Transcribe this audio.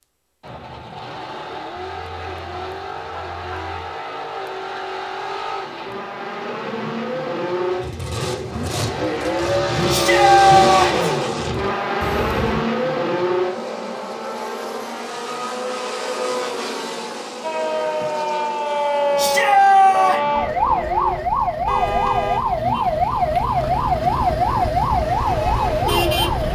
(no speech)